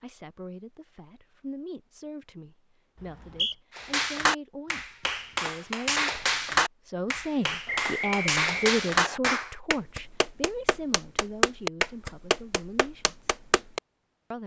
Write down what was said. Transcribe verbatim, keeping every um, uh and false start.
I separated the fat from the meat served to me, melted it, and so made oil. Here is my life." So saying, the abbot exhibited a sort of torch very similar to those used in public illuminations. Brother